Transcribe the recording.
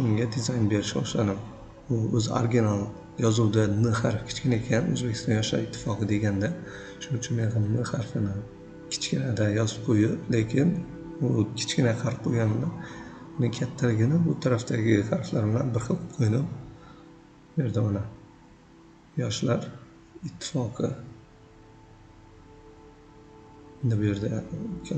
Bunga dizayn berish boshladim. Bu o'z original yozuvda N harfi kichkina ekan, O'zbekiston Yoshlar ittifoqi deganda, shuning uchun men ham N harfini kichkinada yozib qo'yib, lekin u kichkina harf qo'yganimda uni kattaligini bu tarafdagi harflar bilan bir xil qo'ydim. Bu yerda mana Yoshlar ittifoqi. Endi bu yerda